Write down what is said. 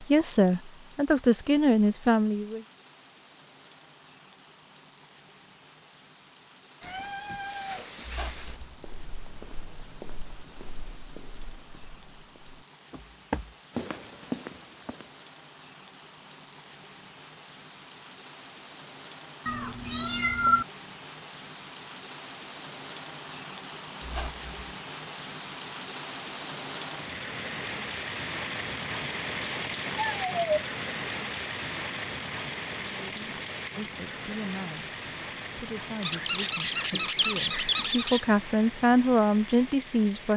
Yes, sir. And Dr. Skinner and his family were. Richard, be a man. Put aside this weakness, this fear. Before Catherine found her arm gently seized by